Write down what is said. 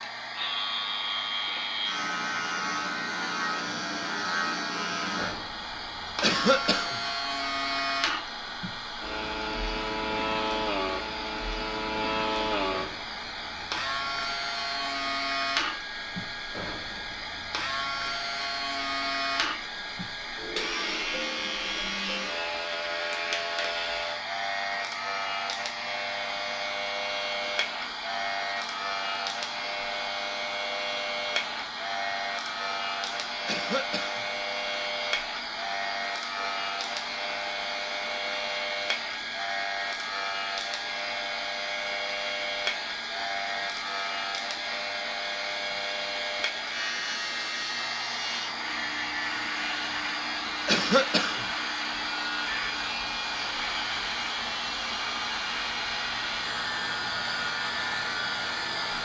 (no speech)